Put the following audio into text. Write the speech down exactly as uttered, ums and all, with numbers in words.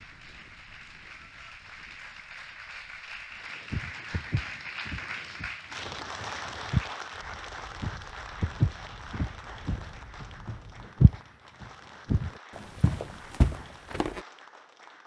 (no speech)